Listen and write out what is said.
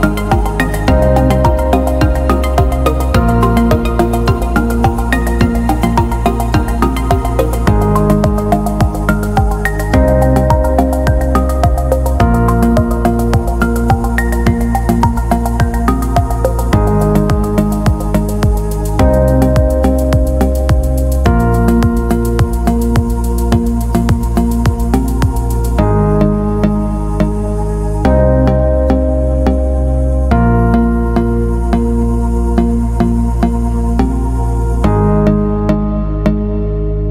(no speech)